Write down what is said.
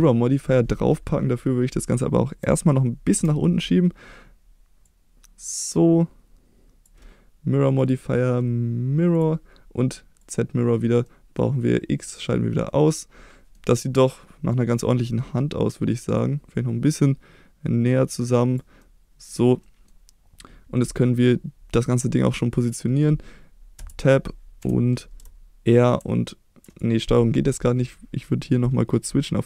Modifier draufpacken. Dafür würde ich das Ganze aber auch erstmal noch ein bisschen nach unten schieben. So. Mirror Modifier, Mirror und Z-Mirror wieder. Brauchen wir X, schalten wir wieder aus. Das sieht doch nach einer ganz ordentlichen Hand aus, würde ich sagen. Vielleicht noch ein bisschen näher zusammen. So. Und jetzt können wir das ganze Ding auch schon positionieren. Tab und R und... Ne, Steuerung geht jetzt gar nicht. Ich würde hier nochmal kurz switchen auf